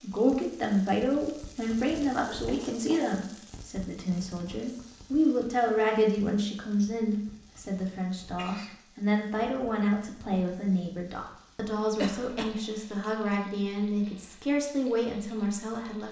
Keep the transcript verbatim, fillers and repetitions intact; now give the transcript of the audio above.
"Go get them, Fido, and bring them up so we can see them," said the Tin Soldier. "We will tell Raggedy when she comes in," said the French doll, and then Fido went out to play with a neighbor doll. The dolls were so anxious to hug Raggedy Ann they could scarcely wait until Marcella had left